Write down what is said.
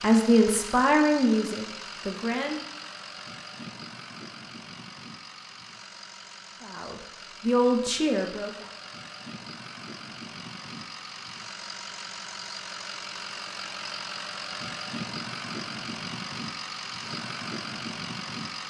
as the inspiring music, the grand crowd, the old cheer broke out.